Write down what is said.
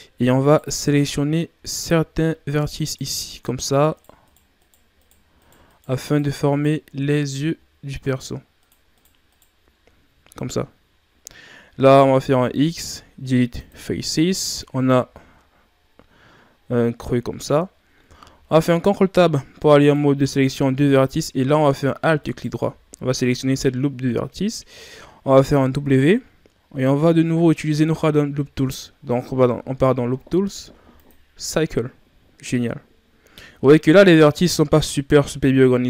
Et on va sélectionner certains vertices ici, comme ça, afin de former les yeux du perso. Comme ça. Là, on va faire un X, delete faces. On a un creux comme ça. On va faire un CTRL Tab pour aller en mode de sélection de vertices. Et là, on va faire un Alt clic droit. On va sélectionner cette loupe de vertices. On va faire un W. Et on va de nouveau utiliser nos Random Loop Tools. Donc, on part dans Loop Tools. Cycle. Génial. Vous voyez que là, les vertices ne sont pas super bien organisés.